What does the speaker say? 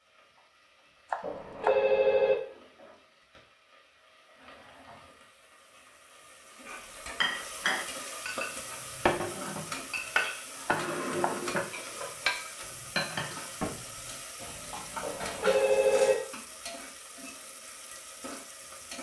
(no speech)